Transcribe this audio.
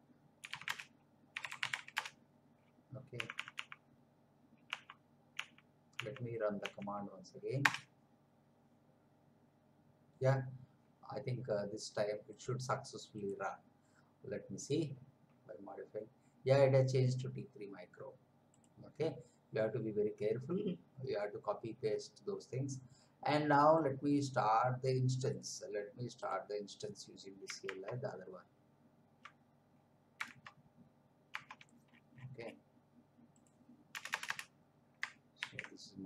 Okay, let me run the command once again. Yeah, I think this time it should successfully run. Let me see by modifying. Yeah, it has changed to T3 micro. Okay, you have to be very careful. You have to copy paste those things. And now let me start the instance. Let me start the instance using this CLI, the other one. Okay.